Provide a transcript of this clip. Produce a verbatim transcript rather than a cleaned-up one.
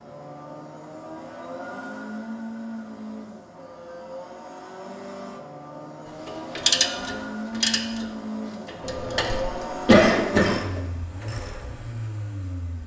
(no speech)